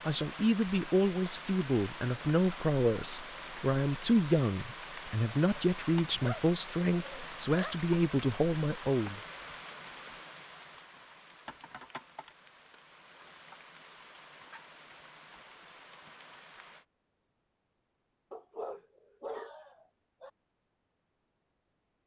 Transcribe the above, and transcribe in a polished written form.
I shall either be always feeble and of no prowess, or I am too young and have not yet reached my full strength so as to be able to hold my own.